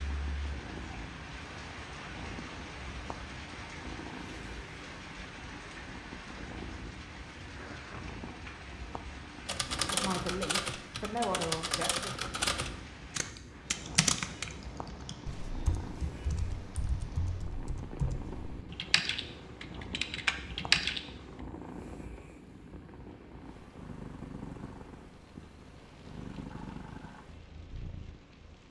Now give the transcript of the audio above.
My belief, but no other object.